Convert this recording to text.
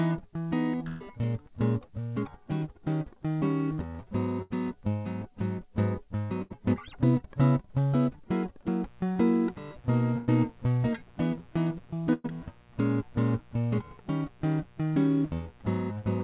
(no speech)